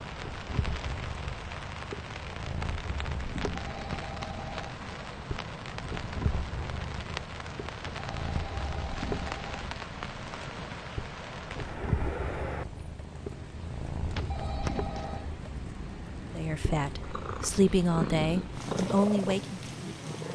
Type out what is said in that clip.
They are fat, sleeping all day, and only waking